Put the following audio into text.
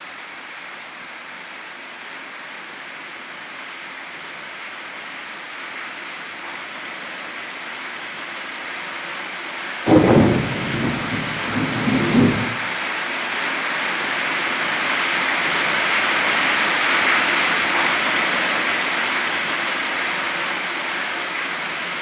(no speech)